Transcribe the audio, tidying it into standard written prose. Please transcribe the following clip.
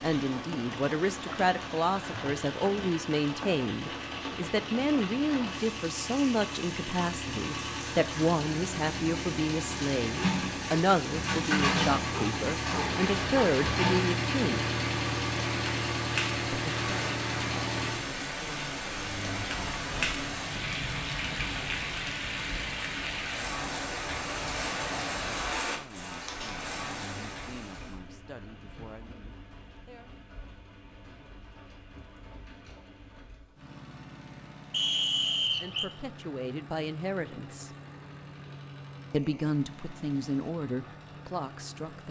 And indeed, what aristocratic philosophers have always maintained is that men really differ so much in capacity that one is happier for being a slave, another for being a shopkeeper, and a third for being a king. Study before I leave. There. And perpetuated by inheritance. Had begun to put things in order, clocks struck